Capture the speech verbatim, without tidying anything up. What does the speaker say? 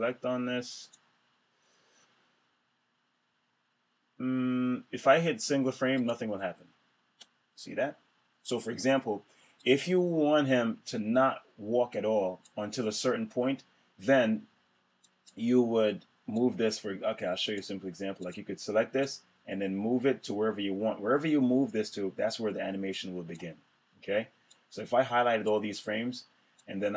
Select on this. Mm, if I hit single frame, nothing will happen. See that? So for example, if you want him to not walk at all until a certain point, then you would move this for, okay, I'll show you a simple example. Like you could select this and then move it to wherever you want. Wherever you move this to, that's where the animation will begin. Okay? So if I highlighted all these frames and then